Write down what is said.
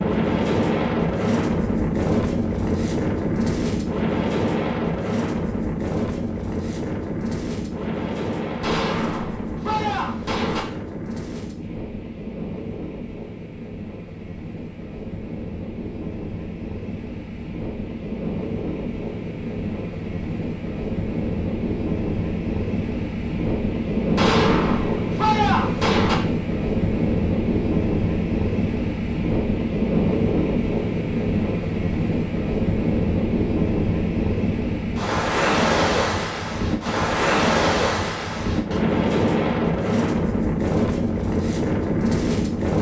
(no speech)